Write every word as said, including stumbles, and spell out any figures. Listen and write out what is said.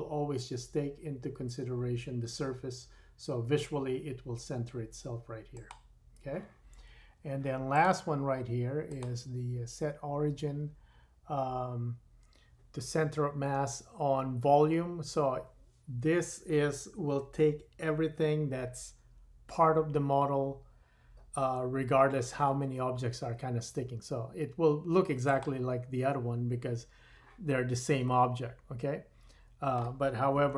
always just take into consideration the surface. So visually it will center itself right here. Okay. And then last one right here is the set origin um, to center of mass on volume. So this is will take everything that's part of the model, uh, regardless how many objects are kind of sticking. So it will look exactly like the other one because they're the same object. Okay. Uh, but however,